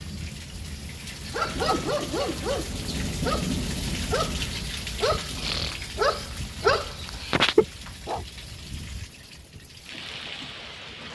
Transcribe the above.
(no speech)